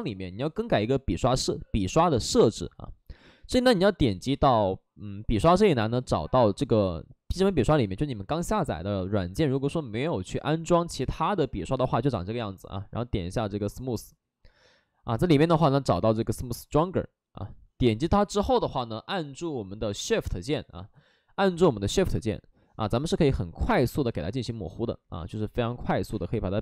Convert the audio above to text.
里面你要更改一个笔刷的设置啊。所以呢，你要点击到笔刷这一栏呢，找到这个笔记本笔刷里面，就你们刚下载的软件，如果说没有去安装其他的笔刷的话，就长这个样子啊。然后点一下这个 Smooth 啊，这里面的话呢，找到这个 Smooth Stronger 啊，点击它之后的话呢，按住我们的 Shift 键啊，按住我们的 Shift 键啊，咱们是可以很快速的给它进行模糊的啊，就是非常快速的可以把它